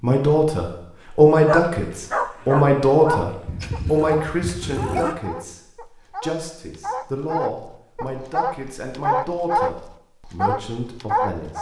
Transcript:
My daughter, oh my ducats, oh my daughter, oh my Christian ducats, justice, the law, my ducats and my daughter, Merchant of Venice.